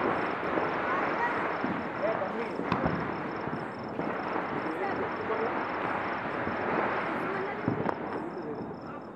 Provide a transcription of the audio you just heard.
(no speech)